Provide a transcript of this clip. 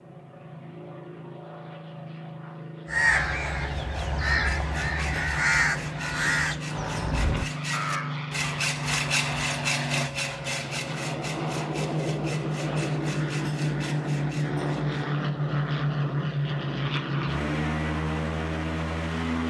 (no speech)